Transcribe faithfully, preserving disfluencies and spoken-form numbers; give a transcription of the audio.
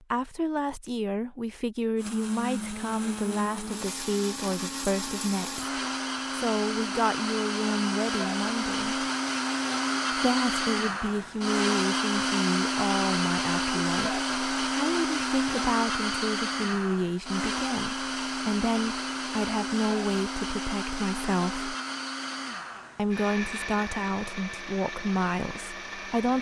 After last year, we figured you might come the last of this week or the first of next. So we got your room ready Monday. That it would be a humiliation to me all my afterlife. I wouldn't think about until the humiliation began. And then I'd have no way to protect myself. I'm going to start out and walk miles. I don't